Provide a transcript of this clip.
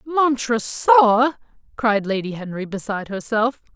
"Montresor!" cried Lady Henry, beside herself.